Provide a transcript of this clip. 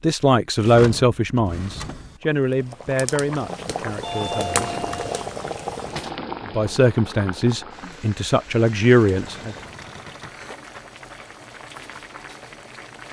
Dislikes of low and selfish minds generally bear very much the character of hers, by circumstances into such a luxuriance